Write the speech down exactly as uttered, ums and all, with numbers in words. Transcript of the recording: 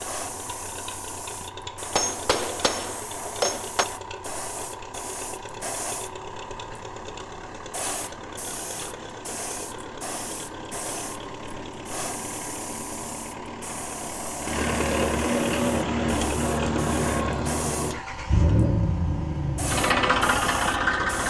(no speech)